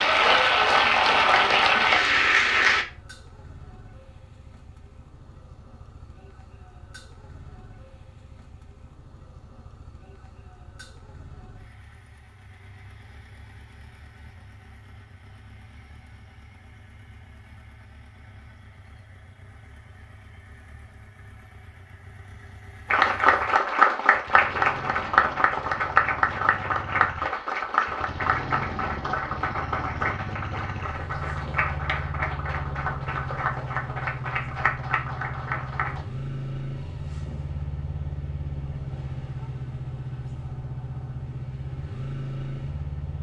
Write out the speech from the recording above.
(no speech)